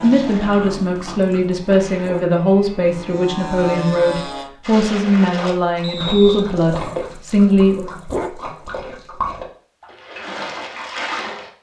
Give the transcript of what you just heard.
Amid the powder smoke slowly dispersing over the whole space through which Napoleon rode, horses and men were lying in pools of blood, singly